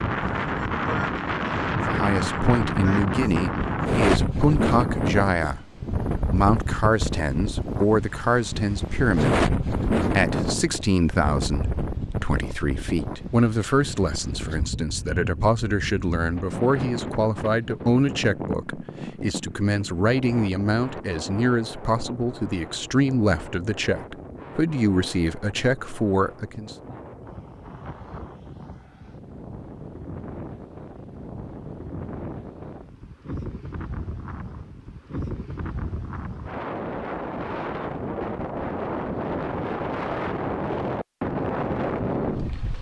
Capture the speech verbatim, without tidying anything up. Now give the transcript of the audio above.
The highest point in New Guinea is Puncak Jaya, Mount Carstens, or the Carstens Pyramid, at sixteen thousand twenty-three feet. One of the first lessons, for instance, that a depositor should learn before he is qualified to own a checkbook is to commence writing the amount as near as possible to the extreme left of the check. Could you receive a check for a cons-